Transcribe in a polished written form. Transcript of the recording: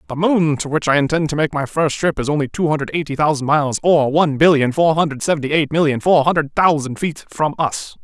The moon, to which I intend to make my first trip, is only 280,000 miles, or 1,478,400,000 feet from us.